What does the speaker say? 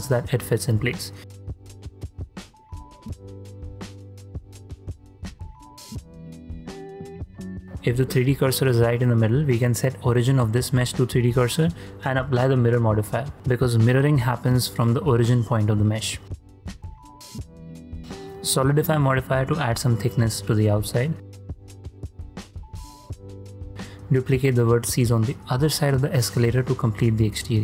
that it fits in place. If the 3D cursor is right in the middle, we can set origin of this mesh to 3D cursor and apply the mirror modifier, because mirroring happens from the origin point of the mesh. Solidify modifier to add some thickness to the outside. Duplicate the vertices on the other side of the escalator to complete the exterior.